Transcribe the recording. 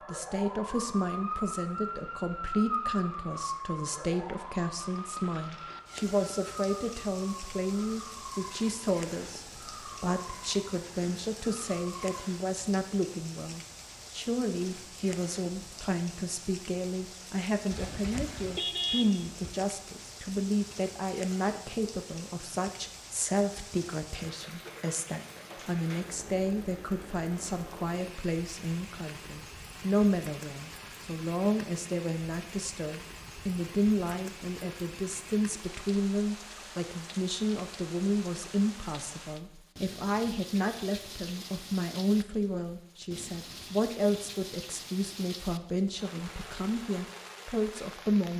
The state of his mind presented a complete contrast to the state of Catherine's mind. She was afraid to tell him plainly that she saw this, but she could venture to say that he was not looking well. Surely, he resumed, trying to speak gaily, I haven't offended you. Do me the justice to believe that I am not capable of such self-degradation as that. On the next day, they could find some quiet place in the country, no matter where, so long as they were not disturbed. In the dim light and at the distance between them, recognition of the woman was impossible. If I had not left him of my own free will, she said, what else would excuse me for venturing to come here? Pearls of the moment